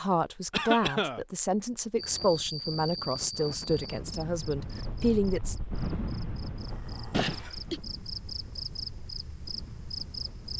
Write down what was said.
Hart was glad that the sentence of expulsion from Manor Cross still stood against her husband, feeling that